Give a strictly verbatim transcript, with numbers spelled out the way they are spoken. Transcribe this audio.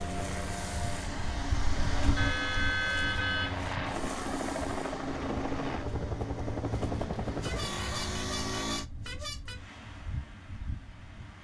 (no speech)